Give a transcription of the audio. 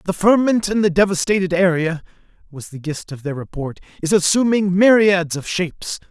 The ferment in the devastated area, was the gist of their report, is assuming myriads of shapes.